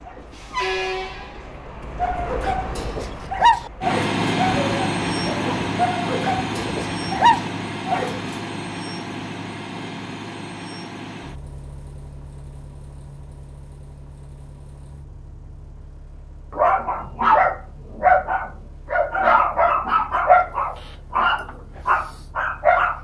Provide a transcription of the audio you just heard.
(no speech)